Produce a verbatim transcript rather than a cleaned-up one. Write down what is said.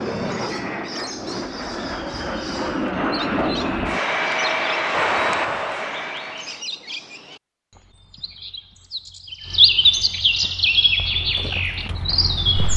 (no speech)